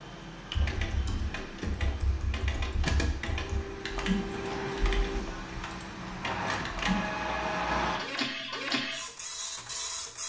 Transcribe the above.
(no speech)